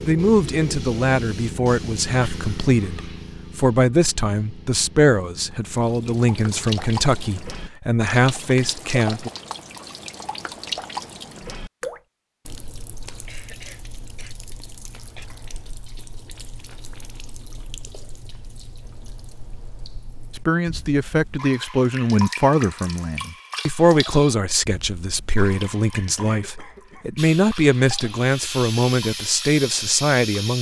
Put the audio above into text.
They moved into the ladder before it was half completed, for by this time the Sparrows had followed the Lincolns from Kentucky, and the half-faced cat experienced the effect of the explosion when farther from land. Before we close our sketch of this period of Lincoln's life, it may not be amiss to glance for a moment at the state of society among